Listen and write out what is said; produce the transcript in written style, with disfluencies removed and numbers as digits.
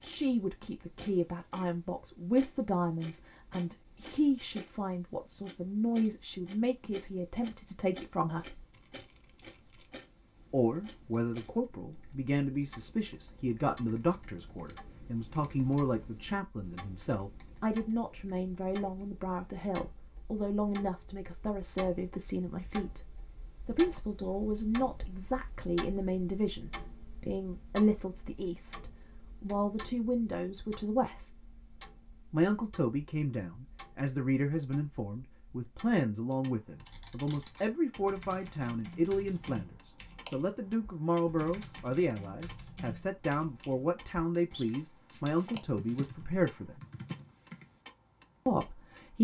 she would keep the key of that iron box with the diamonds, and he should find what sort of a noise she would make if he attempted to take it from her. Or whether the corporal began to be suspicious he had got into the doctor's quarter, and was talking more like the chaplain than himself. I did not remain very long on the brow of the hill, although long enough to make a thorough survey of the scene at my feet. The principal door was not exactly in the main division, being a little to the east, while the two windows were to the west. My Uncle Toby came down, as the reader has been informed, with plans along with him of almost every fortified town in Italy and Flanders. So let the Duke of Marlborough, or the allies, have set down before what town they pleased, my Uncle Toby was prepared for them. He